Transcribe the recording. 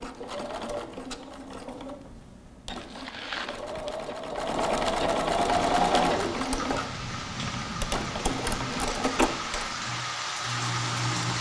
(no speech)